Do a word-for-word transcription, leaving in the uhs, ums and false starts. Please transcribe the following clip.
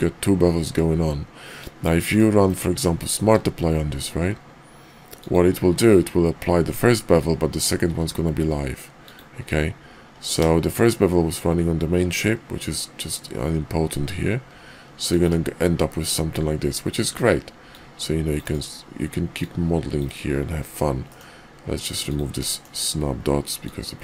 got two bubbles going on. Now if you run, for example, smart apply on this, right, what it will do, it will apply the first bevel, but the second one's gonna be live. Okay, so the first bevel was running on the main chip, which is just unimportant here. So you're gonna end up with something like this, which is great. So you know you can you can keep modeling here and have fun. Let's just remove this snub dots because the